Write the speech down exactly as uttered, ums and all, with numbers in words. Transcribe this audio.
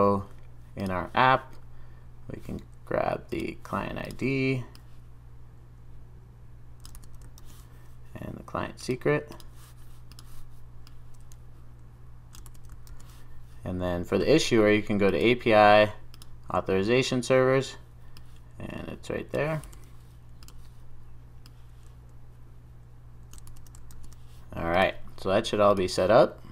in our app, we can grab the client I D and the client secret. And then for the issuer, you can go to A P I authorization servers, and it's right there. All right, so that should all be set up.